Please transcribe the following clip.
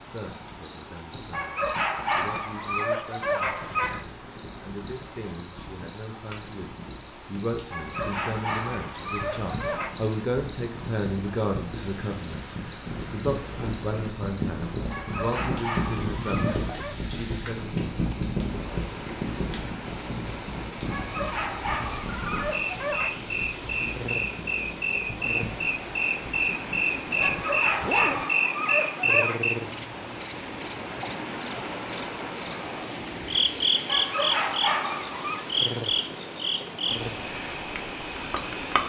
Sir, said Madame de Stael, "do not use the woman so hard." And as if fearing she had no time to weep, he wrote to me concerning the merit of this child. I will go and take a turn in the garden to recover myself. The doctor pressed Valentine's hand, and while he breathed in her gladness, she was settling herself into her place.